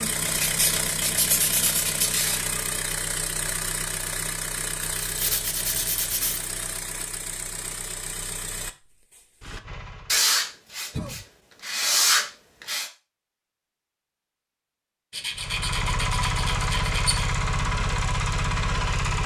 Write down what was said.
(no speech)